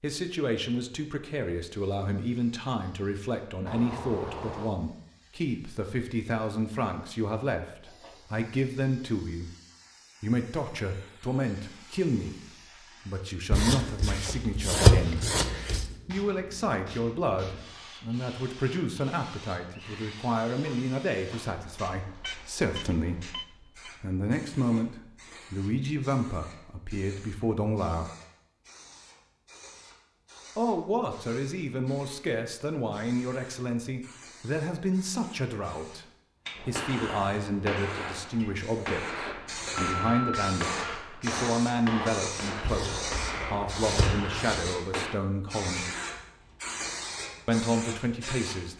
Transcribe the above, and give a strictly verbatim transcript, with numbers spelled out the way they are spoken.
His situation was too precarious to allow him even time to reflect on any thought but one. "Keep the fifty thousand francs you have left. I give them to you. You may torture, torment, kill me, but you shall not have my signature again. You will excite your blood, and that would produce an appetite it would require a million a day to satisfy." "Certainly." And the next moment, Luigi Vampa appeared before Danglars. "Oh, water is even more scarce than wine, Your Excellency. There has been such a drought." His feeble eyes endeavored to distinguish objects, and behind the bandit he saw a man enveloped in a cloak, half lost in the shadow of a stone column. Went on for twenty paces,